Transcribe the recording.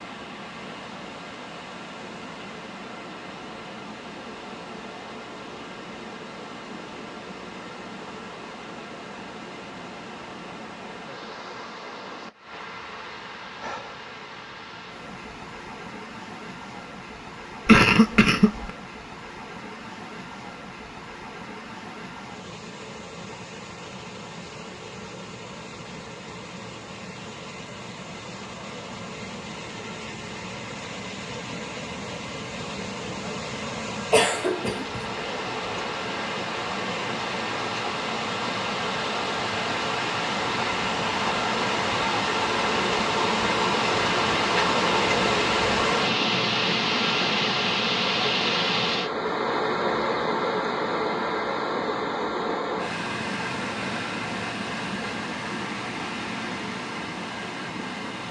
(no speech)